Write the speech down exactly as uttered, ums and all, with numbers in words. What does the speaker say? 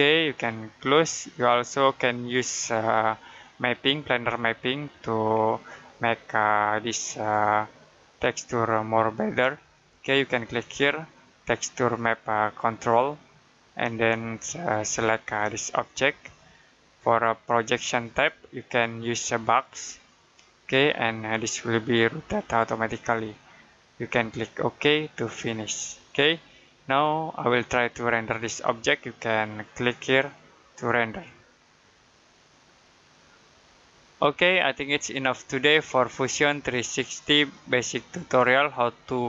Okay, you can close. You also can use uh, mapping, Blender mapping to make uh, this uh, texture more better. Okay, you can click here, texture map uh, control, and then uh, select uh, this object. For a projection tab, you can use a box. Okay, and uh, this will be rotated automatically. You can click OK to finish. Okay, now I will try to render this object. You can click here to render. Okay, I think it's enough today for Fusion three sixty basic tutorial how to